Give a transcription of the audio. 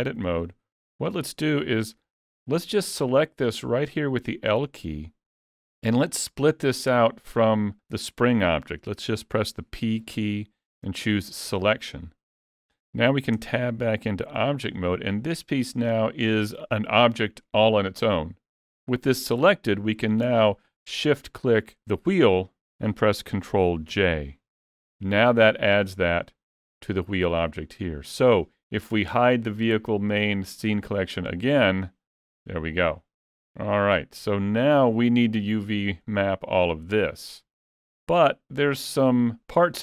edit mode, what let's do is let's just select this right here with the L key, and let's split this out from the spring object. Let's just press the P key and choose selection. Now we can tab back into object mode, and this piece now is an object all on its own. With this selected, we can now shift click the wheel and press Ctrl J. Now that adds that to the wheel object here. So if we hide the vehicle main scene collection again, there we go. All right, so now we need to UV map all of this. But there's some parts